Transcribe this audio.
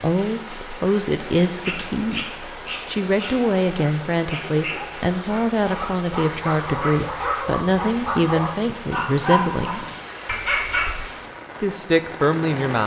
Oh, suppose it is the key. She raked away again frantically, and hauled out a quantity of charred debris, but nothing even faintly resembling it. This stick firmly in your mouth.